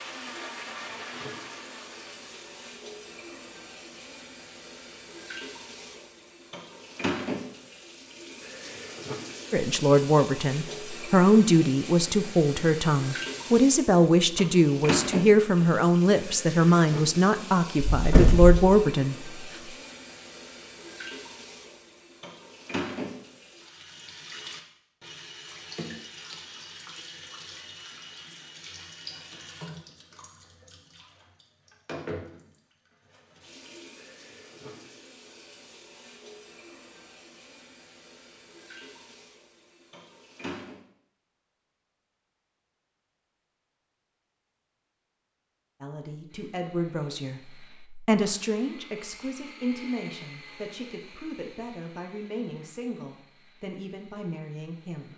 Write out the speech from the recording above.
Lord Warburton. Her own duty was to hold her tongue. What Isabel wished to do was to hear from her own lips that her mind was not occupied with Lord Warburton. To Edward Rosier, and a strange, exquisite intimation that she could prove it better by remaining single than even by marrying him.